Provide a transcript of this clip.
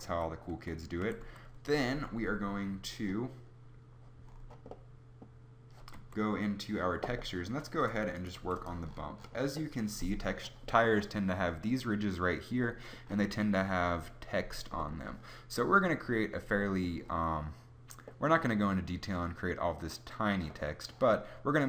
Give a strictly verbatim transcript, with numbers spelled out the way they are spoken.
That's how all the cool kids do it. Then we are going to go into our textures, and let's go ahead and just work on the bump. As you can see, text tires tend to have these ridges right here, and they tend to have text on them. So we're going to create a fairly, um, we're not going to go into detail and create all of this tiny text, but we're going to